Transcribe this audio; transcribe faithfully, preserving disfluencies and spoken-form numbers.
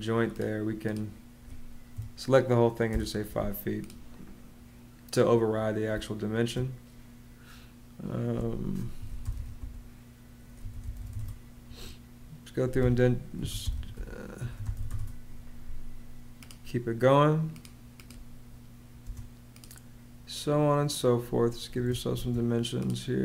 joint there, we can select the whole thing and just say five feet to override the actual dimension. Um, let's go through and then just uh, keep it going. So on and so forth. Just give yourself some dimensions here.